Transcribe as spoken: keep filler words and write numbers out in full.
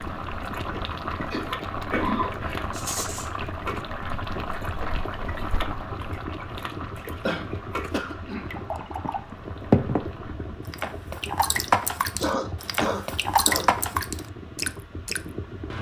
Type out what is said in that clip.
(no speech)